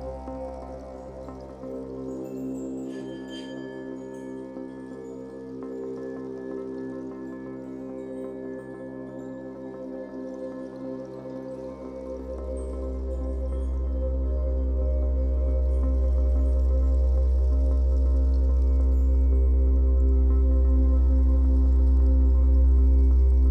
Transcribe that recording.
(no speech)